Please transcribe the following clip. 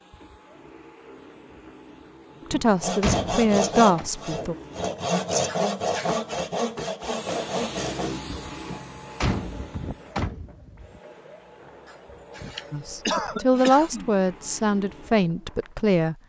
To us there was a queer gasp, we thought. Till the last words sounded faint but clear.